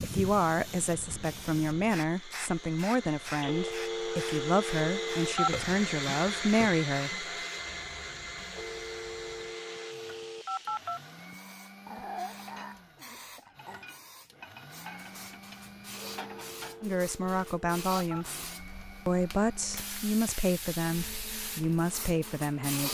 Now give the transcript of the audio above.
If you are, as I suspect from your manner, something more than a friend, if you love her and she returns your love, marry her. Wondrous Morocco-bound volumes. Boy, but you must pay for them. You must pay for them, Henry.